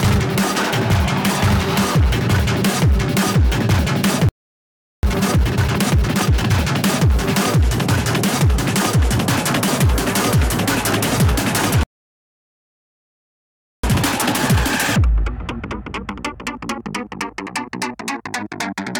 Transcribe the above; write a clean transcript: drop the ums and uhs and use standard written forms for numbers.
(no speech)